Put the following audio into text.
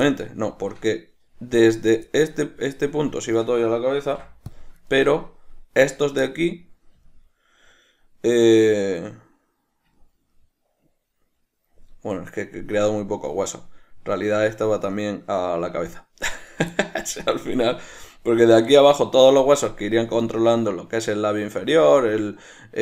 No, porque desde este punto se iba todavía a la cabeza, pero estos de aquí bueno, es que he creado muy poco hueso. En realidad esta va también a la cabeza. Al final, porque de aquí abajo todos los huesos que irían controlando lo que es el labio inferior,